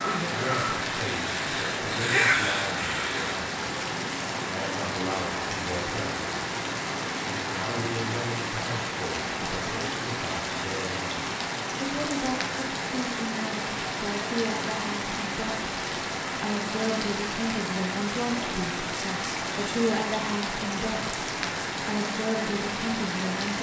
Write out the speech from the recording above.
It was about 16 Garcia that guilty definitively on Blonsky, says the true other half in debt. Guilty definitively on